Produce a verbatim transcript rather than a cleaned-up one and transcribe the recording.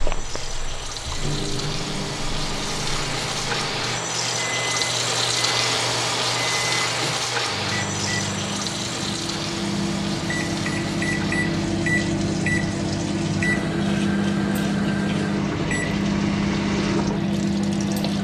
(no speech)